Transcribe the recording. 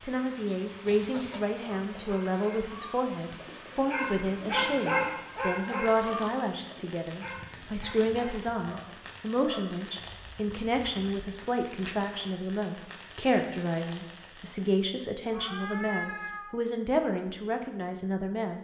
Thénardier, raising his right hand to a level with his forehead, formed with it a shade; then he brought his eyelashes together by screwing up his eyes, a motion which, in connection with a slight contraction of the mouth, characterizes the sagacious attention of a man who is endeavoring to recognize another man.